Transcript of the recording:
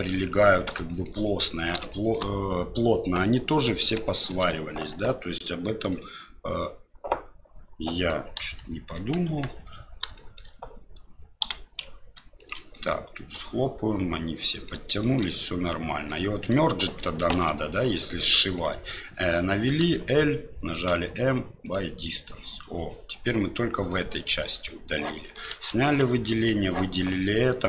прилегают как бы плотно, они тоже все посваривались, да, то есть об этом я чуть не подумал. Так, тут схлопываем, они все подтянулись, все нормально. И вот мерджить тогда надо, да, если сшивать. Навели L, нажали M by distance. О, теперь мы только в этой части удалили. Сняли выделение, выделили это.